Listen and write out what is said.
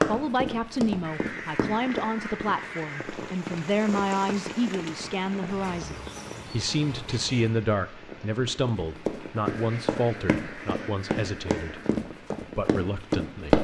Followed by Captain Nemo, I climbed onto the platform, and from there my eyes eagerly scanned the horizon. He seemed to see in the dark, never stumbled, not once faltered, not once hesitated, but reluctantly.